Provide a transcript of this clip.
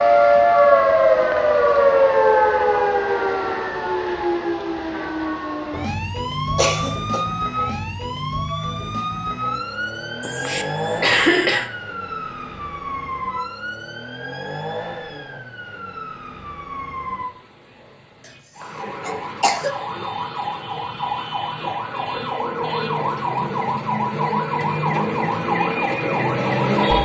(no speech)